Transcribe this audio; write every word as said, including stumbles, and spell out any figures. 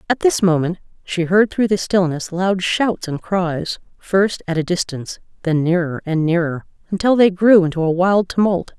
At this moment, she heard through the stillness loud shouts and cries, first at a distance, then nearer and nearer, until they grew into a wild tumult.